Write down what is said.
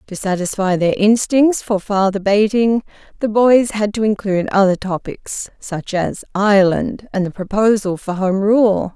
To satisfy their instincts for father baiting, the boys had to include other topics, such as Ireland and the proposal for home rule.